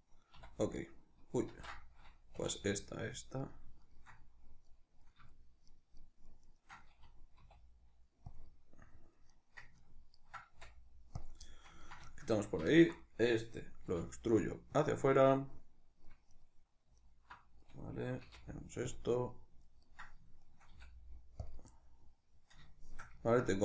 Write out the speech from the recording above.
Ok. Uy. Pues esta. Quitamos por ahí. Este lo extruyo hacia afuera. Vale. Tenemos esto. Vale, tengo